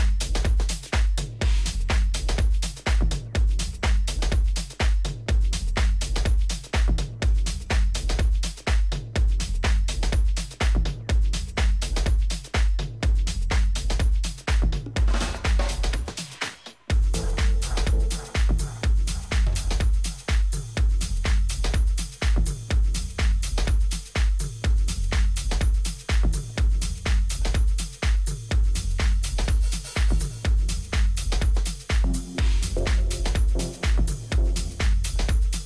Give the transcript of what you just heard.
(no speech)